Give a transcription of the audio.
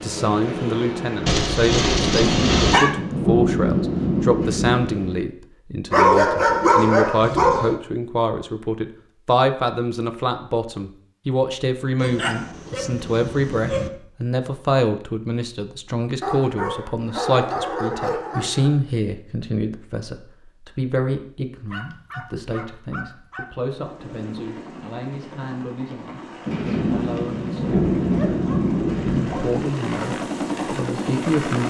A sign from the lieutenant sailing the station at the foot of the foreshrouds dropped the sounding lead into the water, and in reply to the coach inquiries reported 5 fathoms and a flat bottom. He watched every movement, listened to every breath, and never failed to administer the strongest cordials upon the slightest pretext. "You seem here," continued the professor, "to be very ignorant of the state of things." Close up to Ben Zoof, laying his hand on his arm, hello and still. There was deeply